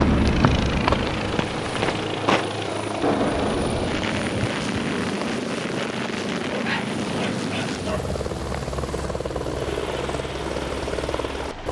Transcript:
(no speech)